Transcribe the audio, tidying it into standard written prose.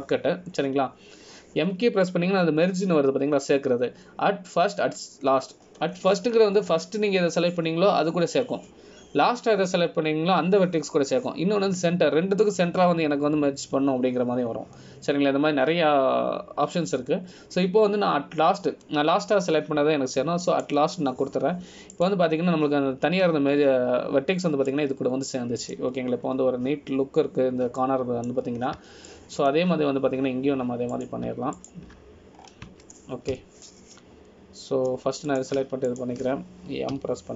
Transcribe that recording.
Shortcut சரிங்களா. MK press பண்ணிங்கன்னா அது மெர்ஜ்னு வருது பார்த்தீங்களா, சேர்க்குறது. At first at last. At ஃபர்ஸ்ட்டுங்கிற வந்து ஃபஸ்ட்டு நீங்கள் எதை செலக்ட் பண்ணிங்களோ அது கூட சேர்க்கும். லாஸ்ட்டாக எதை செலக்ட் பண்ணிங்களோ அந்த வெர்டெக்ஸ் கூட சேர்க்கும். இன்னொன்று வந்து சென்டர், ரெண்டுத்துக்கும் சென்டராக வந்து எனக்கு வந்து மெர்ஜ் பண்ணும் அப்படிங்கிற மாதிரி வரும் சரிங்களா. இந்த மாதிரி நிறையா ஆப்ஷன்ஸ் இருக்குது. ஸோ இப்போ வந்து நான் லாஸ்ட்டாக செலக்ட் பண்ணதான் எனக்கு சேரும். ஸோ அட் லாஸ்ட் நான் கொடுத்துட்றேன். இப்போ வந்து பார்த்திங்கன்னா நம்மளுக்கு அந்த தனியாக இருந்த வெர்டெக்ஸ் வந்து பார்த்திங்கன்னா இது கூட வந்து சேர்ந்துச்சு ஓகேங்களா. இப்போ வந்து ஒரு நீட் லுக் இருக்குது இந்த கார்னர் வந்து பார்த்திங்கன்னா. ஸோ அதே மாதிரி வந்து பார்த்திங்கன்னா இங்கேயும் நம்ம அதே மாதிரி பண்ணிடலாம். ஓகே, ஸோ ஃபஸ்ட்டு நான் செலக்ட் பண்ணிட்டு இது பண்ணிக்கிறேன், எம் ப்ரெஸ் பண்ணி